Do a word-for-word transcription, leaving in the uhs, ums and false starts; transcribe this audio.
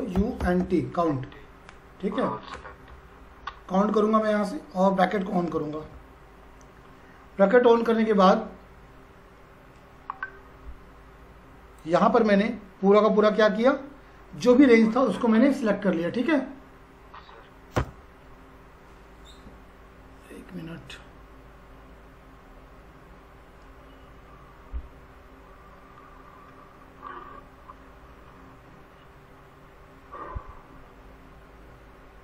You N T count, ठीक है। Count करूंगा मैं यहाँ से और ब्रैकेट को ऑन करूंगा। ब्रैकेट ऑन करने के बाद यहां पर मैंने पूरा का पूरा क्या किया, जो भी रेंज था उसको मैंने सिलेक्ट कर लिया, ठीक है। एक मिनट,